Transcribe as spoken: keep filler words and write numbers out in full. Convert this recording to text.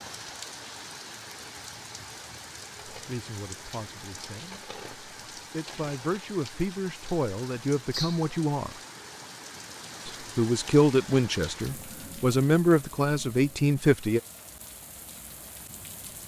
Facing what it possibly can. It's by virtue of feverish toil that you have become what you are. Who was killed at Winchester, was a member of the class of eighteen fifty.